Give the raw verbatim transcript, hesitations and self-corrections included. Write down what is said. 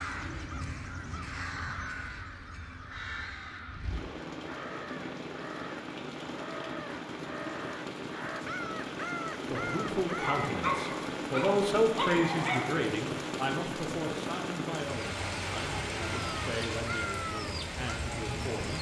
Countenance. Although self-praise is degrading, I must perform sound biology. I say when there is no hand to reform,